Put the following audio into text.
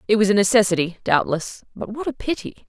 It was a necessity, doubtless, but what a pity.